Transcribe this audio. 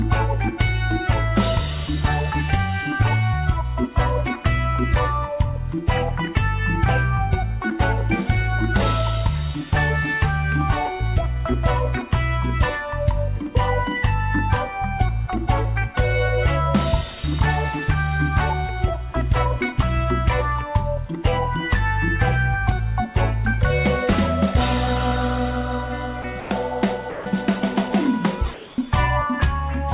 (no speech)